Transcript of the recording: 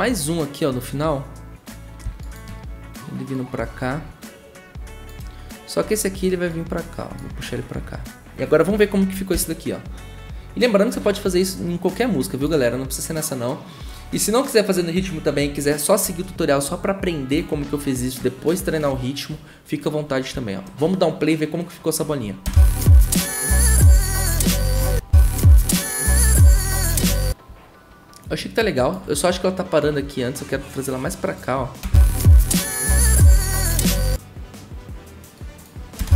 Mais um aqui, ó, no final. Ele vindo pra cá. Só que esse aqui ele vai vir pra cá, ó. Vou puxar ele pra cá. E agora vamos ver como que ficou esse daqui, ó. E lembrando que você pode fazer isso em qualquer música, viu, galera? Não precisa ser nessa, não. E se não quiser fazer no ritmo também, quiser só seguir o tutorial só pra aprender como que eu fiz isso, depois treinar o ritmo, fica à vontade também, ó. Vamos dar um play e ver como que ficou essa bolinha. Eu achei que tá legal, eu só acho que ela tá parando aqui antes, eu quero trazer ela mais pra cá, ó.